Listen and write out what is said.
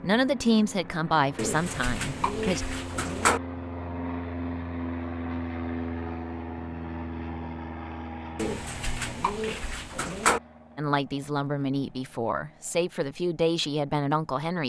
None of the teams had come by for some time. And like these lumbermen eat before, save for the few days she had been at Uncle Henry's.